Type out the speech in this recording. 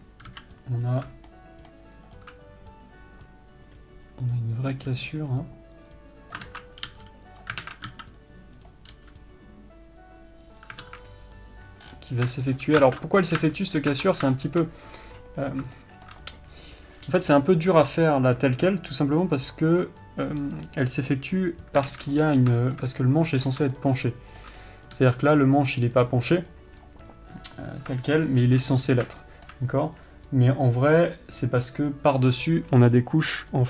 On a une vraie cassure, hein. Qui va s'effectuer. Alors pourquoi elle s'effectue cette cassure? C'est un petit peu... en fait c'est un peu dur à faire là telle quelle, tout simplement parce que elle s'effectue parce qu'il y a parce que le manche est censé être penché. C'est-à-dire que là le manche il n'est pas penché tel quel, mais il est censé l'être. D'accord? Mais en vrai c'est parce que par-dessus on a des couches en